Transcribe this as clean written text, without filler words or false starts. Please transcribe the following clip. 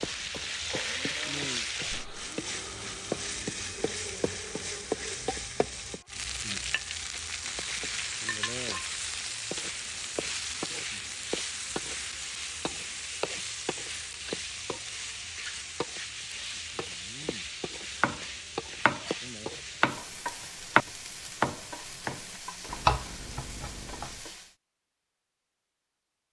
(no speech)